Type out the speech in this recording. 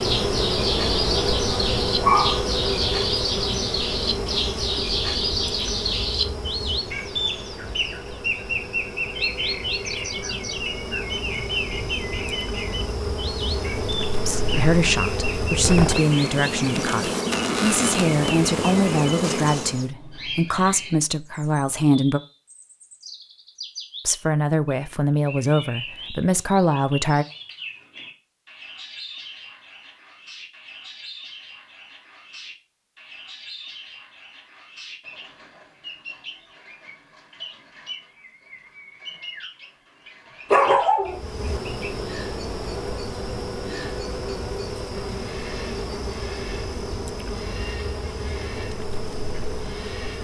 I heard a shot, which seemed to be in the direction of the cottage. Mrs. Hare answered only by a look of gratitude, and clasped Mr. Carlyle's hand and for another whiff when the meal was over, but Miss Carlyle retired